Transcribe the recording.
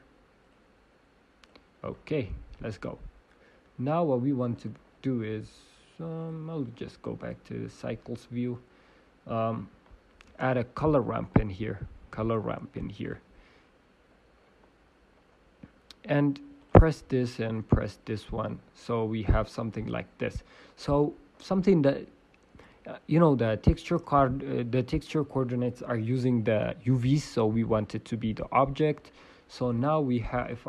Okay, let's go. Now what we want to do is I'll just go back to the cycles view, add a color ramp in here, and press this and press this one, so we have something like this. So something that the texture coordinates are using the UVs, so we want it to be the object. So now we have, if